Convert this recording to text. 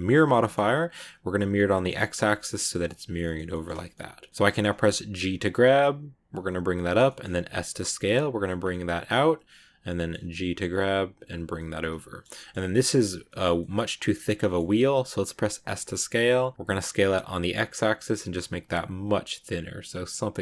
mirror modifier, we're going to mirror it on the x-axis so that it's mirroring it over like that. So I can now press G to grab, we're going to bring that up, and then S to scale, we're going to bring that out, and then G to grab and bring that over. And then this is much too thick of a wheel, so let's press S to scale. We're going to scale it on the x-axis and just make that much thinner, so something